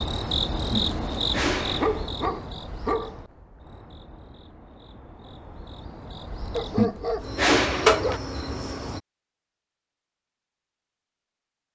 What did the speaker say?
(no speech)